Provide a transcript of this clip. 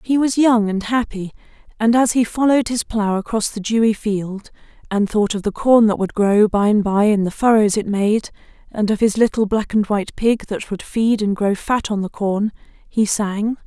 He was young and happy, and as he followed his plough across the dewy field, and thought of the corn that would grow by and by in the furrows it made, and of his little black and white pig that would feed and grow fat on the corn, he sang,